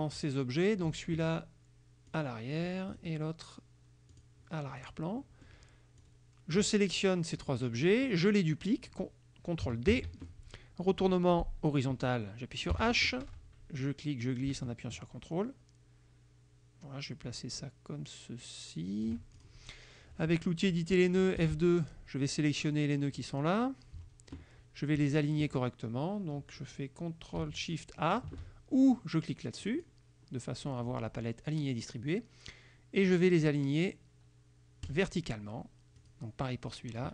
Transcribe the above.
ces objets, donc celui-là à l'arrière et l'autre à l'arrière-plan. Je sélectionne ces 3 objets, je les duplique, CTRL D, retournement horizontal, j'appuie sur H, je clique, je glisse en appuyant sur CTRL. Voilà, je vais placer ça comme ceci. Avec l'outil éditer les nœuds, F2, je vais sélectionner les nœuds qui sont là. Je vais les aligner correctement, donc je fais CTRL-SHIFT-A, ou je clique là-dessus, de façon à avoir la palette alignée et distribuée, et je vais les aligner verticalement. Donc pareil pour celui-là,